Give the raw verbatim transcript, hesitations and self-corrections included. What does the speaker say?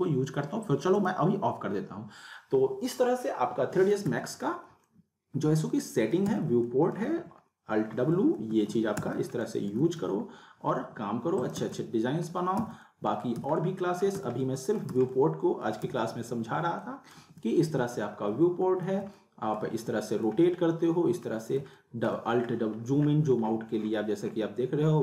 को यूज करता हूँ। फिर चलो मैं अभी ऑफ कर देता हूँ। तो इस तरह से आपका थ्री डी एस मैक्स का जो है सो कि सेटिंग है, व्यू पोर्ट है, अल्ट डब्ल्यू, ये चीज़ आपका इस तरह से यूज करो और काम करो, अच्छे अच्छे डिजाइन्स बनाओ। बाकी और भी क्लासेस, अभी मैं सिर्फ व्यू पोर्ट को आज की क्लास में समझा रहा था कि इस तरह से आपका व्यू पोर्ट है, आप इस तरह से रोटेट करते हो, इस तरह से alt zoom in zoom out के लिए आप जैसे कि आप देख रहे हो